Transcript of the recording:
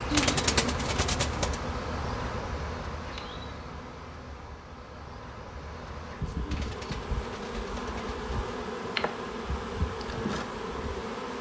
(no speech)